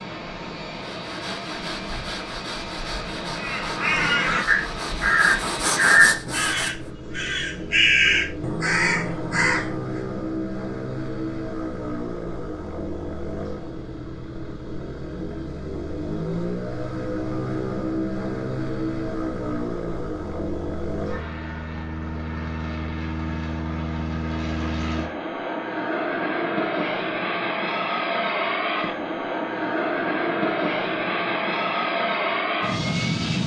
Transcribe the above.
(no speech)